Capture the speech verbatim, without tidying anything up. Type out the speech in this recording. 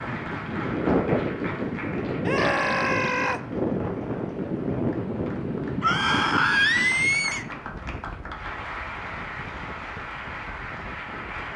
(no speech)